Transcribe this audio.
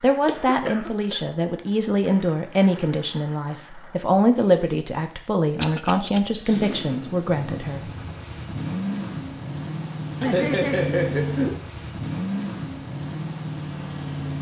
There was that in Felicia that would easily endure any condition in life, if only the liberty to act fully on her conscientious convictions were granted her.